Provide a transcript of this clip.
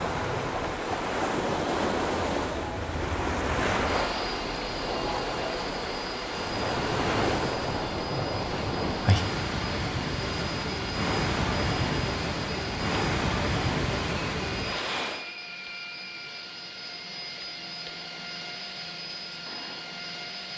Ay.